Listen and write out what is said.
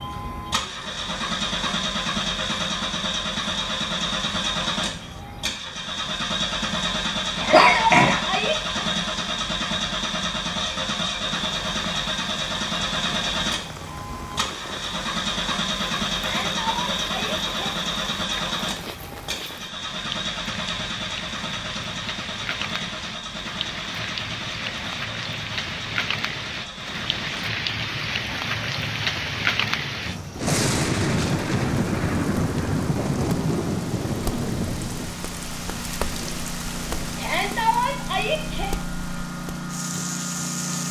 (no speech)